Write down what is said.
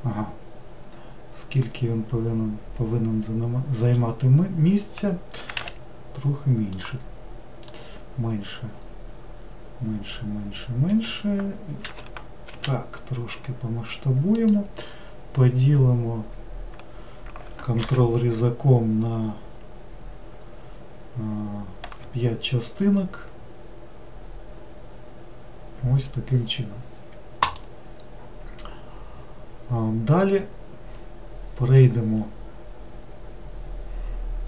Ага. Скільки він повинен займати місця? Трохи менше. Менше. Так, трошки помасштабуємо. Поділимо контроль різаком на 5 частинок. Ось таким чином. Далі перейдемо